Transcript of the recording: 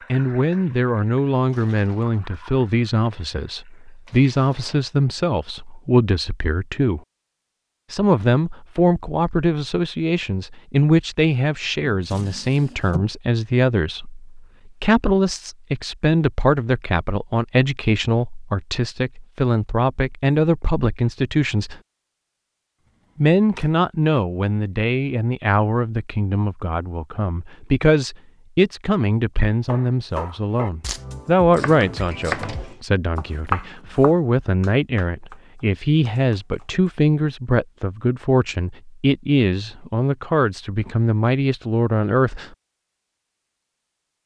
And when there are no longer men willing to fill these offices themselves will disappear too. Some of them form cooperative associations in which they have shares on the same terms as the others. Capitalists expend a part of their capital on educational, artistic, philanthropic, and other public institutions. Men cannot know when the day and the hour of the kingdom of God will come, because its coming depends on themselves alone. "Thou art right, Sancho," said Don Quixote, "for with a knight-errant, if he has but 2 fingers' breadth of good fortune, it is on the cards to become the mightiest lord on earth.